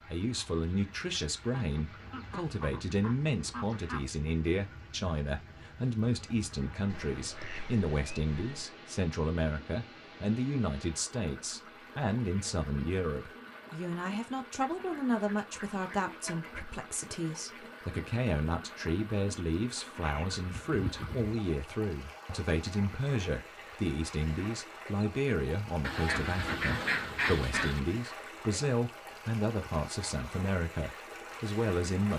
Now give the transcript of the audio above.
a useful and nutritious grain, cultivated in immense quantities in India, China, and most eastern countries, in the West Indies, Central America, and the United States, and in southern Europe. You and I have not troubled one another much with our doubts and perplexities. The cacao nut tree bears leaves, flowers, and fruit all the year through, cultivated in Persia, the East Indies, Liberia on the coast of Africa, the West Indies, Brazil, and other parts of South America, as well as in most